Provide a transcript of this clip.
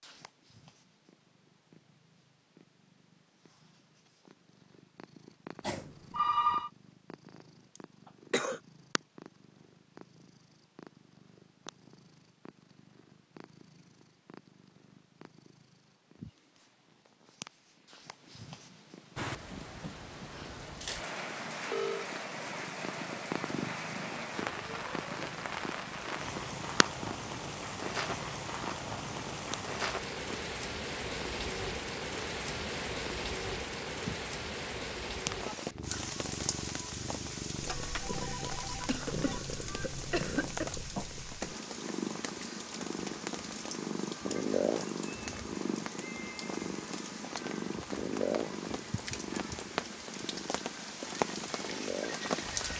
(no speech)